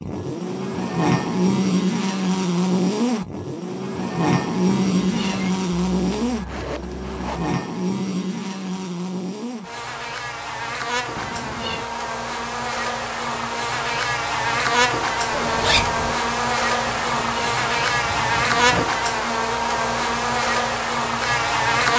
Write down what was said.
(no speech)